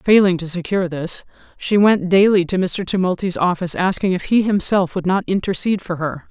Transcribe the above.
Failing to secure this, she went daily to Mr. Tumulty's office asking if he himself would not intercede for her.